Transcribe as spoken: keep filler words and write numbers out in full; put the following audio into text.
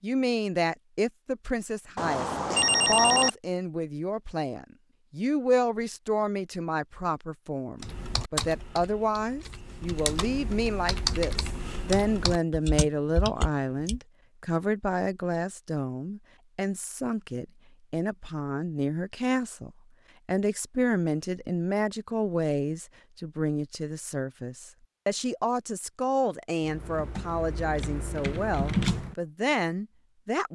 You mean that if the Princess Hyacinth falls in with your plan, you will restore me to my proper form, but that otherwise you will leave me like this. Then Glinda made a little island covered by a glass dome and sunk it in a pond near her castle, and experimented in magical ways to bring it to the surface. That she ought to scold Anne for apologizing so well, but then that